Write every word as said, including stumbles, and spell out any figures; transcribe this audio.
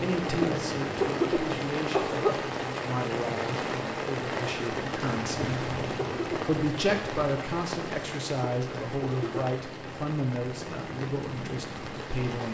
any tendency to appreciation might arise from over-appreciated currency could be checked by the constant exercise of the holder's right to fund the notes at liberal interest payable in